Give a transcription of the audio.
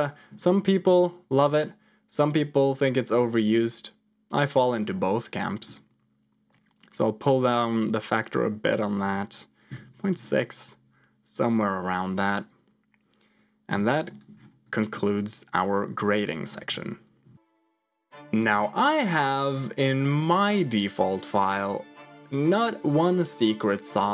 Some people love it. Some people think it's overused. I fall into both camps. So I'll pull down the factor a bit on that. 0.6, somewhere around that. And that concludes our grading section. Now I have in my default file not one secret sauce,